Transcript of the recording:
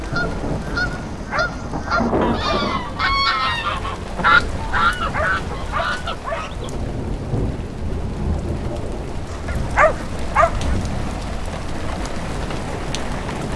(no speech)